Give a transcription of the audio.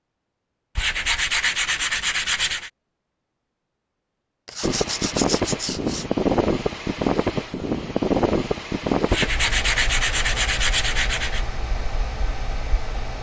(no speech)